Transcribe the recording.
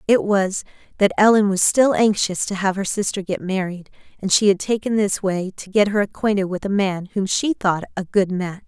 It was that Ellen was still anxious to have her sister get married, and she had taken this way to get her acquainted with a man whom she thought a good match.